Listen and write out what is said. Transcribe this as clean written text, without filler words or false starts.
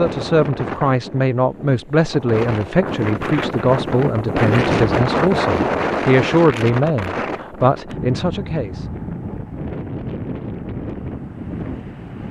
that a servant of Christ may not most blessedly and effectually preach the gospel and attend to business also? He assuredly may, but in such a case